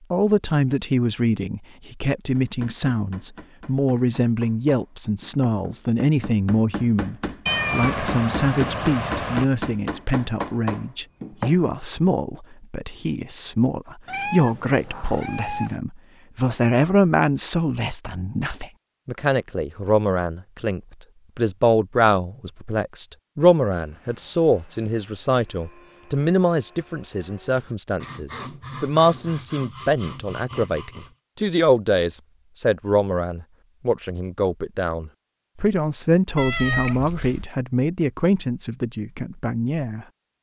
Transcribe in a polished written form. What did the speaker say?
All the time that he was reading he kept emitting sounds more resembling yelps and snarls than anything more human, like some savage beast nursing its pent-up rage. "You are small, but he is smaller. You're great, Paul Lessingham. Was there ever a man so less than nothing?" Mechanically, Romoran clinked, but his bold brow was perplexed. Romoran had sought in his recital to minimise differences in circumstances, but Marsden seemed bent on aggravating. "To the old days," said Romoran, watching him gulp it down. Prudence then told me how Marguerite had made the acquaintance of the Duke at Bagnères.